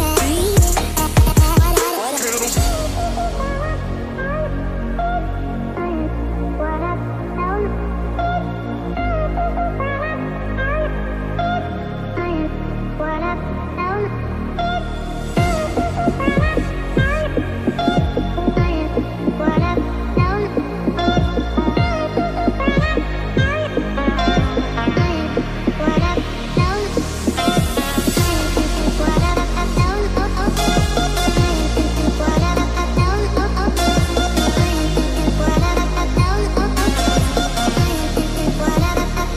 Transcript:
(no speech)